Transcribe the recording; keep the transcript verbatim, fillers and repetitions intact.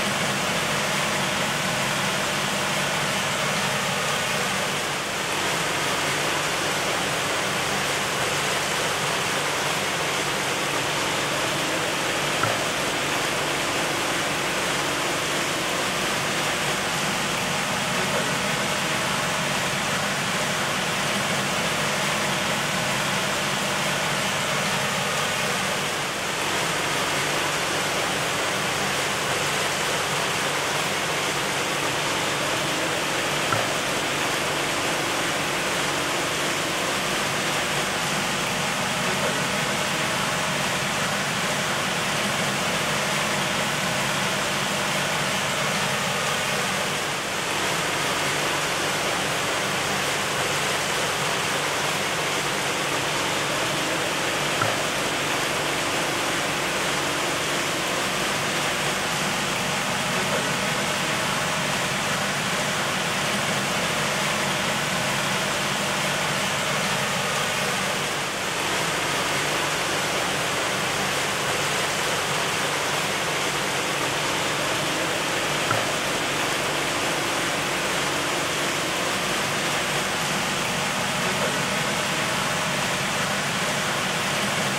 (no speech)